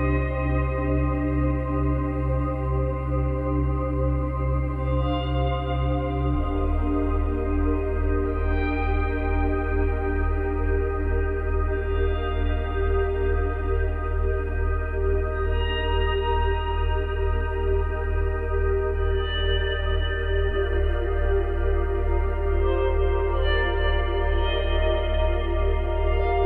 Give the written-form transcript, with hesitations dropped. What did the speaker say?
(no speech)